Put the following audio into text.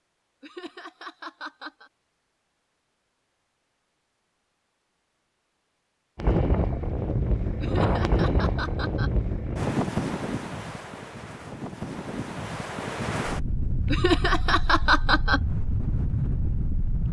(no speech)